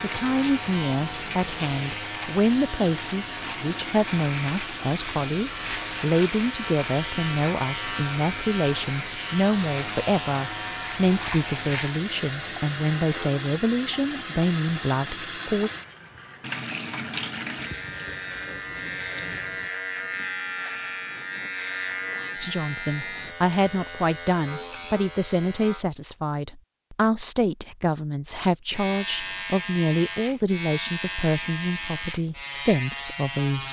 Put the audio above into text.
The time is near at hand when the places which have known us as colleagues, labouring together, can know us in that relation no more for ever. Men speak of revolution, and when they say revolution they mean blood, Mr. Johnson. I had not quite done, but if the Senator is satisfied. Our State governments have charge of nearly all the relations of persons and property. Sense of a